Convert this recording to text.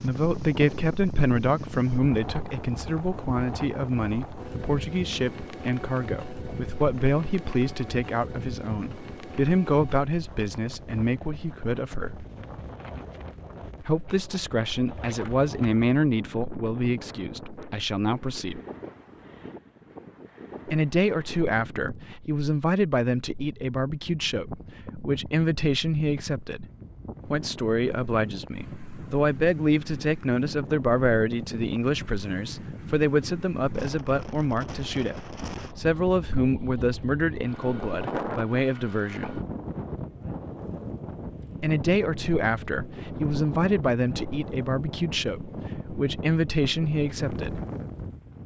In the vote they gave Captain Penruddock, from whom they took a considerable quantity of money, the Portuguese ship and cargo, with what bail he pleased to take out of his own, bid him go about his business, and make what he could of her. Hope this discretion, as it was in a manner needful, will be excused. I shall now proceed. In a day or two after, he was invited by them to eat a barbecued shoat, which invitation he accepted. White's story obliges me, though I beg leave to take notice of their barbarity to the English prisoners, for they would set them up as a butt or mark to shoot at, several of whom were thus murdered in cold blood, by way of diversion. In a day or two after, he was invited by them to eat a barbecued shoat, which invitation he accepted.